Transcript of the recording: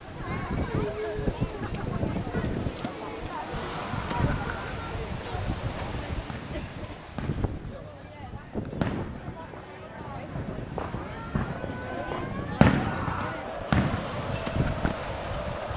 (no speech)